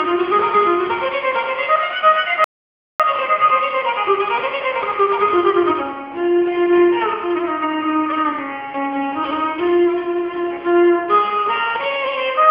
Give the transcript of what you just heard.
(no speech)